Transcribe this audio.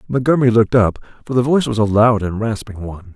Montgomery looked up, for the voice was a loud and rasping one.